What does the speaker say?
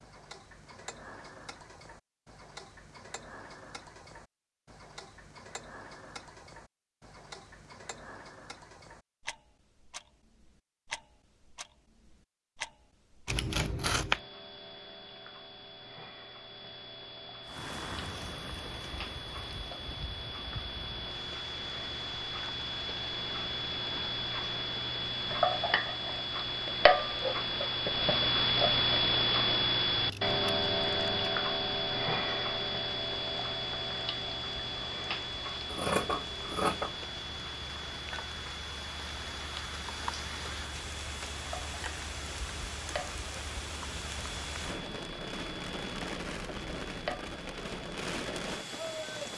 (no speech)